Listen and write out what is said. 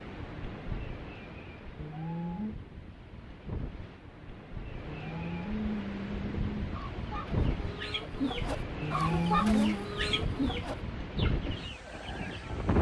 (no speech)